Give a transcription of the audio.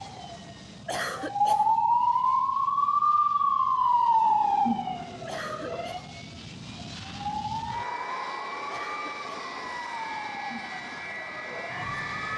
(no speech)